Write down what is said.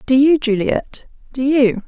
Do you, Juliet? Do you?